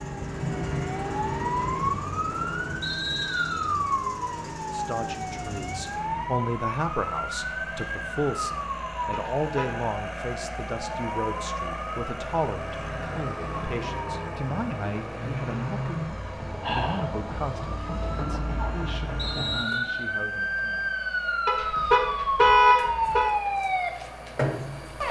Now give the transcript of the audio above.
Dodging trees. Only the Haber house took the full sun, and all day long faced the dusty road street with a tolerant, kindly patience. To my eye, he had a mocking, admirable cast of countenance, and she shook the hand she held in